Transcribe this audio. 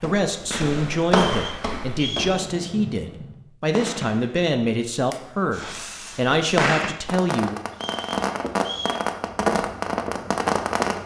The rest soon joined him and did just as he did. By this time, the band made itself heard, and I shall have to tell you